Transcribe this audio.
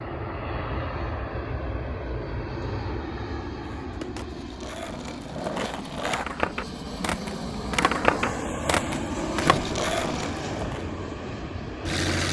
(no speech)